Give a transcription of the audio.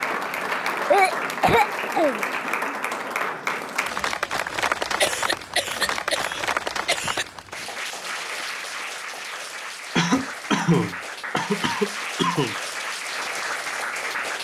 (no speech)